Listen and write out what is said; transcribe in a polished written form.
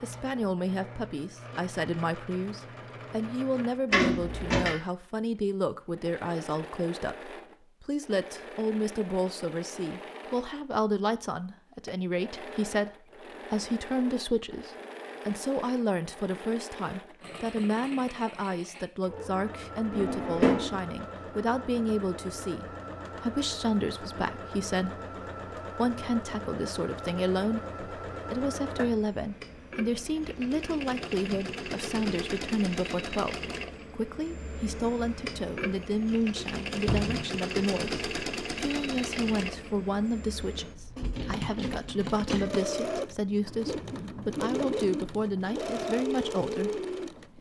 A spaniel may have puppies, I said in my prayers, and he will never be able to know how funny they look with their eyes all closed up. Please let old Mr. Bolsover see. We'll have all the lights on, at any rate, he said, as he turned the switches. And so I learned for the first time that a man might have eyes that looked dark and beautiful and shining without being able to see. I wish Sanders was back, he said. One can't tackle this sort of thing alone. It was after 11, and there seemed little likelihood of Sanders returning before 12. Quickly, he stole on tiptoe in the dim moonshine in the direction of the north, feeling as he went for one of the switches. I haven't got to the bottom of this yet, said Eustace, but I will do before the night is very much older.